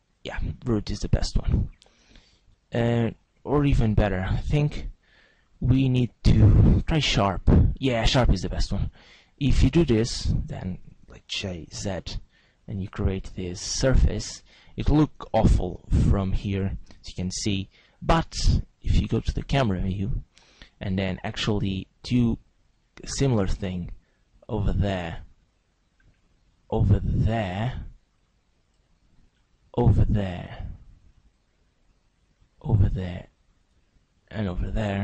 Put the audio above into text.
yeah, root is the best one. Or even better, I think we need to try sharp. Yeah, sharp is the best one. If you do this, then like JZ, and you create this surface, it'll look awful from here, as you can see. But if you go to the camera view and then actually do a similar thing over there, over there, over there, over there, and over there,